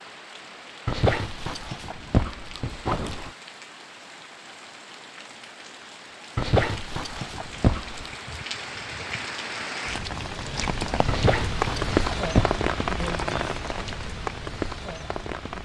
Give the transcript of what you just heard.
(no speech)